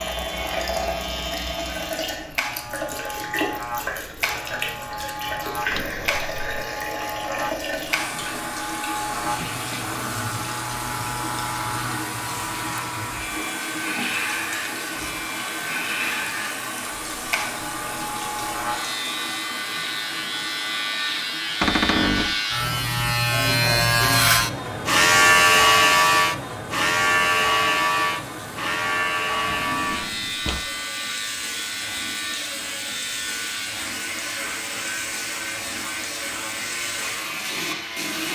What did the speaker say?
(no speech)